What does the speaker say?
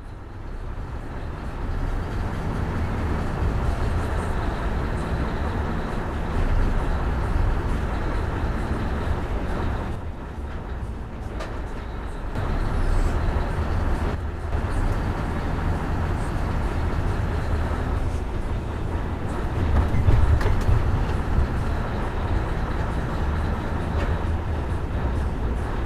(no speech)